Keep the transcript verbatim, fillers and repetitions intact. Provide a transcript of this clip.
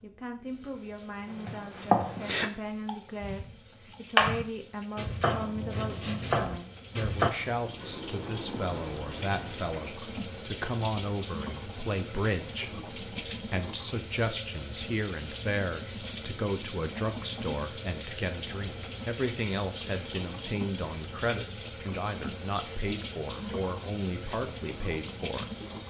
You can't improve your mind without just, their companion declared. It's already a most formidable instrument. There were shouts to this fellow or that fellow to come on over and play bridge, and suggestions here and there to go to a drugstore and get a drink. Everything else had been obtained on credit, and either not paid for or only partly paid for.